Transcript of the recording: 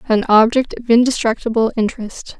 an object of indestructible interest.